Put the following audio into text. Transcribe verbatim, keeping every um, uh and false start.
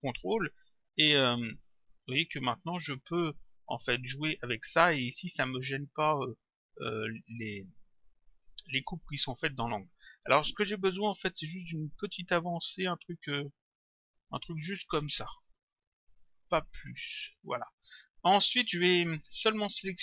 contrôle. Et euh, vous voyez que maintenant je peux en fait jouer avec ça, et ici ça me gêne pas euh, euh, les, les coupes qui sont faites dans l'angle. Alors ce que j'ai besoin en fait c'est juste une petite avancée, un truc euh, un truc juste comme ça, pas plus. Voilà. Ensuite je vais seulement sélectionner